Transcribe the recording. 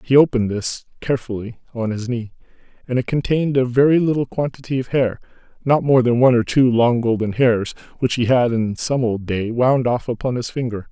He opened this carefully on his knee, and it contained a very little quantity of hair, not more than 1 or 2 long golden hairs, which he had in some old day wound off upon his finger.